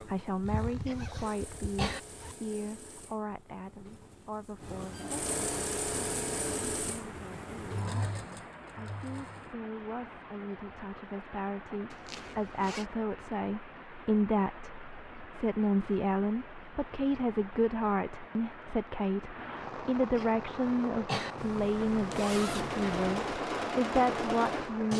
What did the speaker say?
I shall marry him quietly, here or at Adam, or before. I think there was a little touch of asperity, as Agatha would say, in that, said Nancy Ellen. But Kate has a good heart, said Kate, in the direction of laying a gage of evil. Is that what you